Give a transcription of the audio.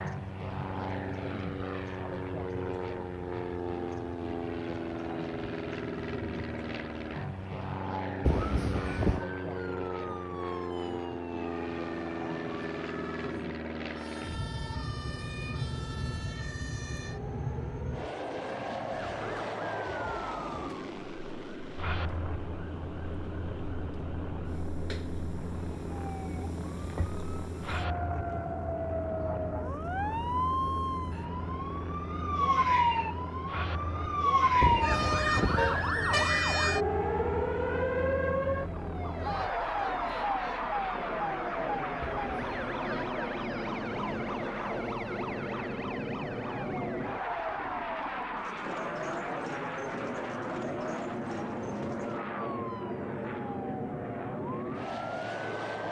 (no speech)